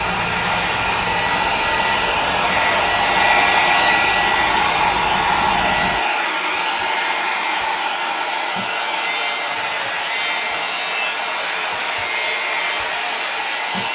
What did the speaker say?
(no speech)